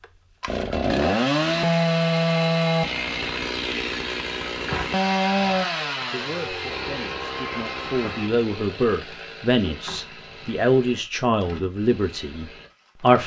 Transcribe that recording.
Did not fall below her birth. Venice, the eldest child of liberty, our